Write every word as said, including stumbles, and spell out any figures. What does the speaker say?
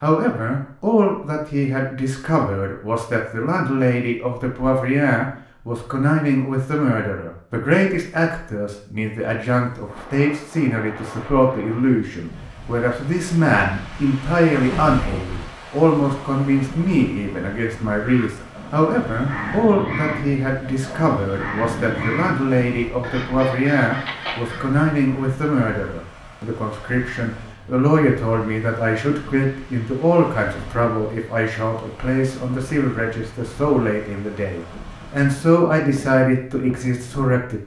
However, all that he had discovered was that the landlady of the Poivriere was conniving with the murderer. The greatest actors need the adjunct of stage scenery to support the illusion, whereas this man, entirely unaided, almost convinced me even against my reason. However, all that he had discovered was that the landlady of the Poivriere was conniving with the murderer. The conscription, the lawyer told me that I should get into all kinds of trouble if I showed a place on the civil register so late in the day. And so I decided to exist surreptitiously.